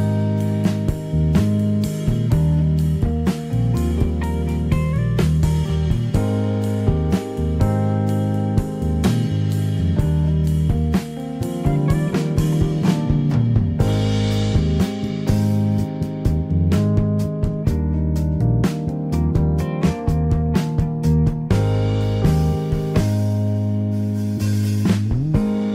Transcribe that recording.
(no speech)